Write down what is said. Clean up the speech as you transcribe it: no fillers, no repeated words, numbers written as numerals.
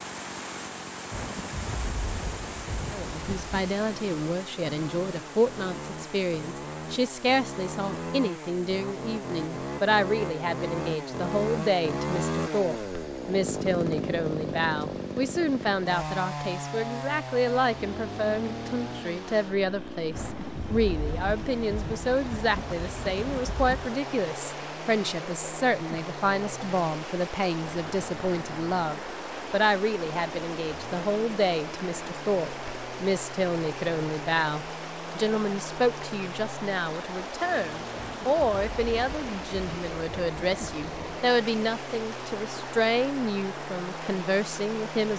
whose fidelity and worth she had enjoyed a fortnight's experience, she scarcely saw anything during the evening. But I really had been engaged the whole day to Mr. Thorpe. Miss Tilney could only bow. We soon found out that our tastes were exactly alike in preferring the country to every other place. Really, our opinions were so exactly the same it was quite ridiculous. Friendship is certainly the finest balm for the pangs of disappointed love. But I really had been engaged the whole day to Mr. Thorpe. Miss Tilney could only bow. The gentleman who spoke to you just now were to return, or if any other gentleman were to address you, there would be nothing to restrain you from conversing with him as